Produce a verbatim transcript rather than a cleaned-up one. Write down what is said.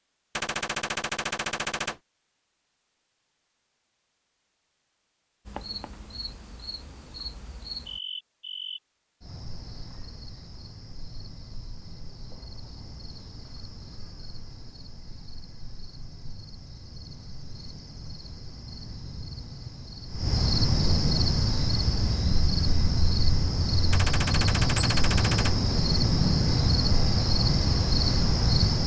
(no speech)